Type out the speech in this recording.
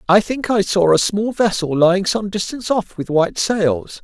I think I saw a small vessel lying some distance off with white sails.